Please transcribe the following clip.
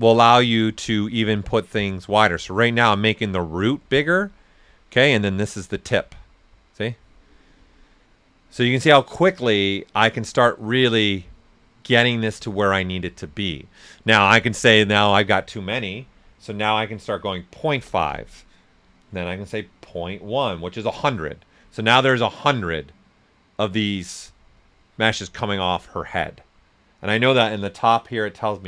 will allow you to even put things wider. So right now I'm making the root bigger, okay, and then this is the tip. See? So you can see how quickly I can start really getting this to where I need it to be. Now I can say now I've got too many, so now I can start going 0.5. Then I can say 0.1, which is 100. So now there's 100 of these meshes coming off her head. And I know that in the top here it tells me